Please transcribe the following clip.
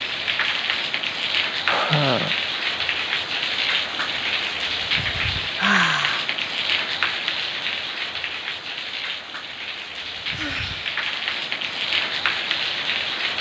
(no speech)